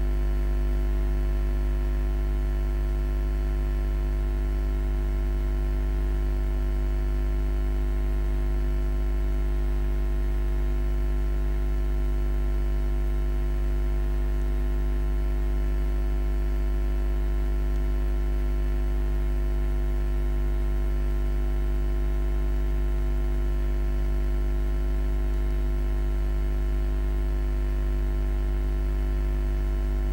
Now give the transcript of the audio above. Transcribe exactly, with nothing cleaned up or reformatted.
(no speech)